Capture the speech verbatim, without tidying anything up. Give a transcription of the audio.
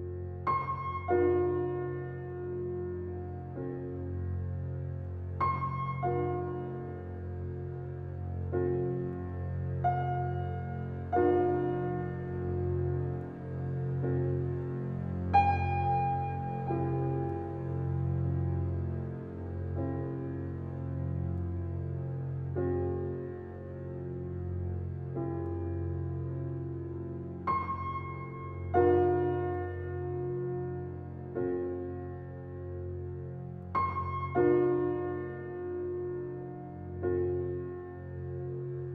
(no speech)